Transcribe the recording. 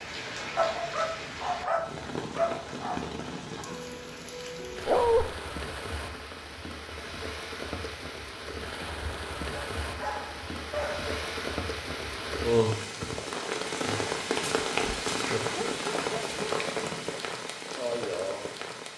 (no speech)